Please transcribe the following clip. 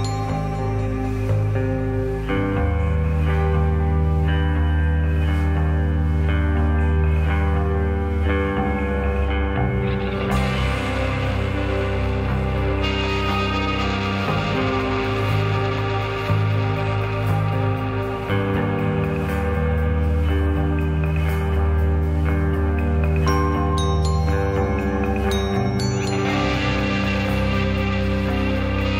(no speech)